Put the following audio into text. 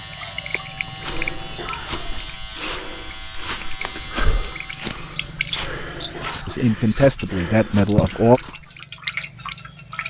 Is incontestably that medal of all.